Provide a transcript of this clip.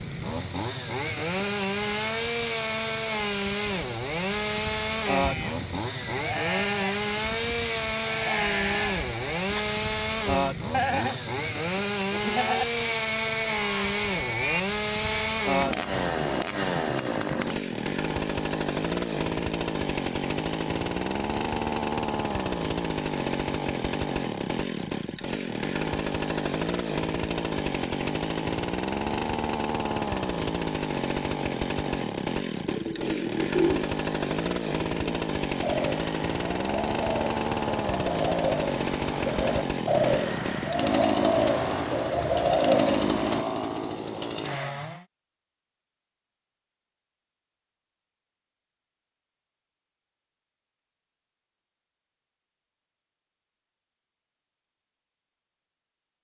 (no speech)